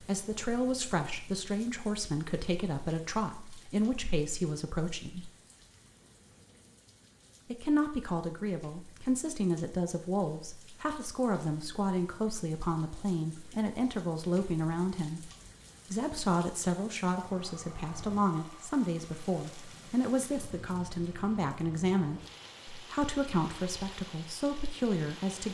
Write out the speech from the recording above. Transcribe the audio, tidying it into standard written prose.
As the trail was fresh, the strange horseman could take it up at a trot, in which pace he was approaching. It cannot be called agreeable, consisting as it does of wolves, 60 of them squatting closely upon the plain, and at intervals loping around him. Zeb saw that several shod horses had passed along it some days before, and it was this that caused him to come back and examine it. How to account for a spectacle so peculiar as to